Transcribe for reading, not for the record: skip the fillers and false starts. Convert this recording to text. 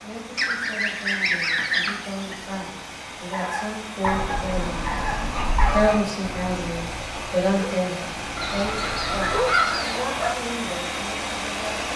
Durante